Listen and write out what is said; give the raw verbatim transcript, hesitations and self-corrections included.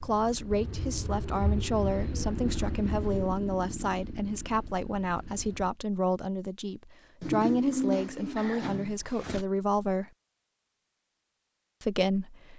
Claus raked his left arm and shoulder. Something struck him heavily along the left side, and his cap light went out as he dropped and rolled under the Jeep, drawing in his legs and fumbling under his coat for the revolver. Again.